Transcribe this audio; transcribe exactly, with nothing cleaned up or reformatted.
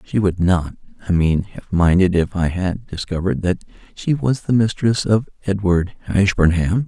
She would not, I mean, have minded if I had discovered that she was the mistress of Edward Ashburnham,